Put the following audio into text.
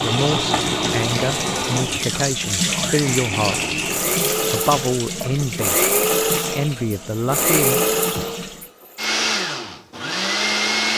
remorse, anger, mortification fill your heart. Above all, envy of the lucky